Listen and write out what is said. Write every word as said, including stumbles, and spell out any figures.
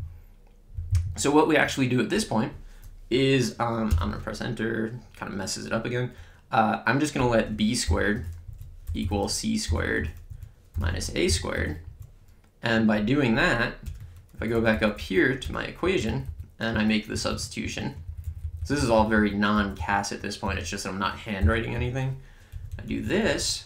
So what we actually do at this point is, um, I'm gonna press enter, kind of messes it up again. Uh, I'm just gonna let b squared equal c squared minus a squared. And by doing that, if I go back up here to my equation and I make the substitution, so this is all very non-C A S at this point, it's just that I'm not handwriting anything. I do this,